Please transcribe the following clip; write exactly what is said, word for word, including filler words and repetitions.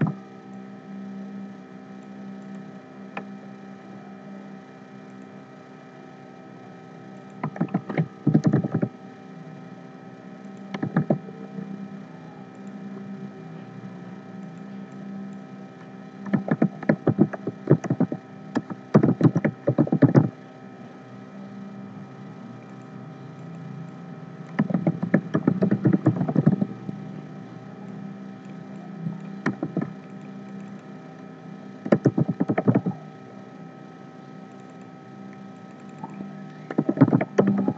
(no speech)